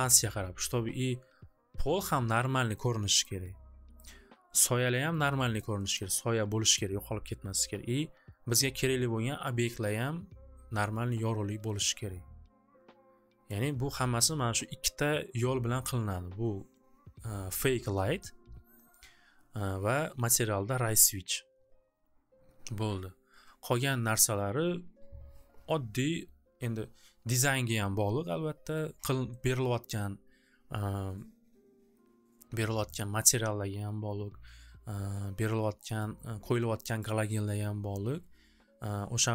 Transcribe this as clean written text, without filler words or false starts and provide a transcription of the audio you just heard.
balansiga qarab, чтобы и pol ham normalniy ko'rinishi kerak. Soyalar ham normalniy ko'rinishi kerak, soya bo'lishi kerak, yo'qolib ketmasligi kerak. И bizga kerakli bo'lgan obyektlar ham normalniy yorug'lik bo'lishi kerak. Ya'ni bu hammasi mana shu ikkita yo'l bilan qilinadi. Bu fake light va materialda ray switch. Bo'ldi. Qolgan narsalari oddiy, endi dizaynga ham bog'liq albatta, berilayotgan materiallarga ham bog'liq, berilayotgan qo'yilayotgan galogenlarga ham bog'liq. O'sha